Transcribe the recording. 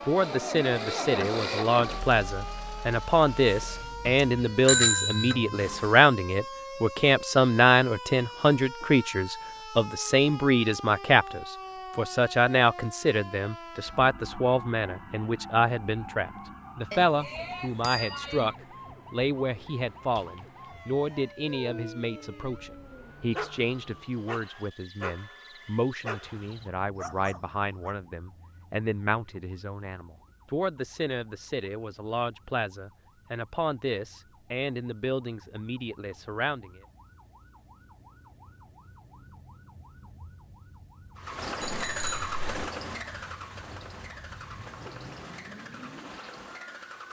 Toward the center of the city was a large plaza, and upon this, and in the buildings immediately surrounding it, were camped some 900 or 1000 creatures of the same breed as my captors, for such I now considered them, despite the suave manner in which I had been trapped. The fellow whom I had struck lay where he had fallen, nor did any of his mates approach him. He exchanged a few words with his men, motioned to me that I would ride behind one of them, and then mounted his own animal. Toward the center of the city was a large plaza, and upon this, and in the buildings immediately surrounding it,